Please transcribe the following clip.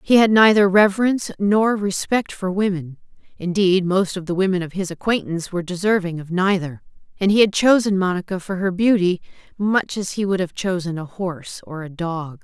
He had neither reverence nor respect for women. Indeed, most of the women of his acquaintance were deserving of neither, and he had chosen Monica for her beauty much as he would have chosen a horse or a dog.